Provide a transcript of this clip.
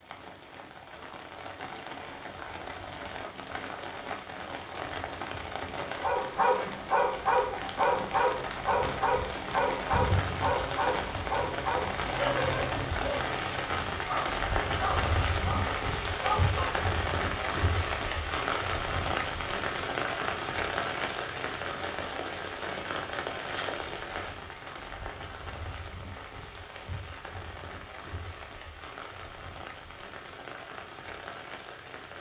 (no speech)